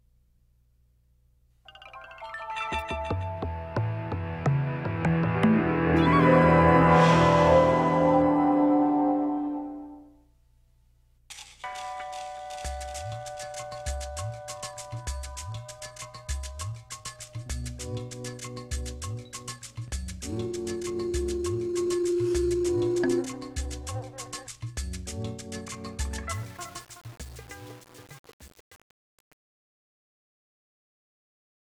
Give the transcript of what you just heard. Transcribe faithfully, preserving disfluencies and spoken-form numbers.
(no speech)